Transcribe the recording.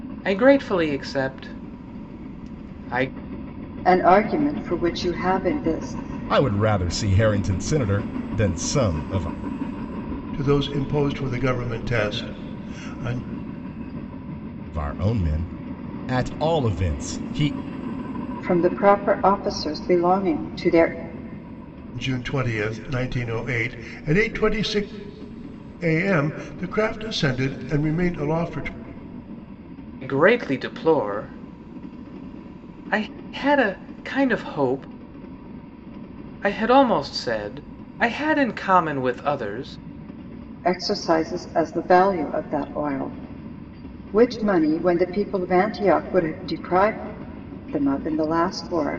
I gratefully accept. An argument for which you have in this. I would rather see Harrington senator than some of them. To those imposed for the government test. Of our own men. At all events, from the proper officers belonging to their... June 20th, 1908, at 8:26 a.m., the craft ascended and remained aloft for... I greatly deplore. I had a kind of hope. I had almost said I had in common with others exercises as the value of that oil, which money, when the people of Antioch would have deprived them of in the last war,